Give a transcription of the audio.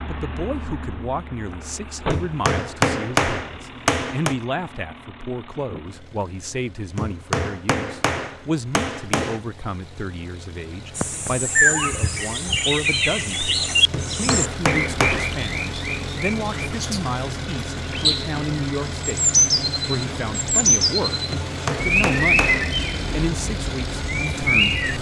But the boy who could walk nearly 600 miles to see his parents and be laughed at for poor clothes while he saved his money for their use was not to be overcome at 30 years of age by the failure of one or of a dozen trips, made a few weeks with his family, then walked 50 miles east to a town in New York State, where he found plenty of work but no money, and in 6 weeks returned